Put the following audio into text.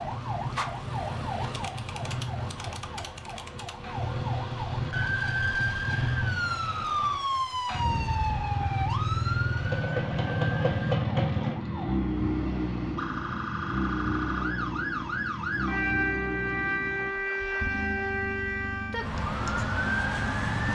(no speech)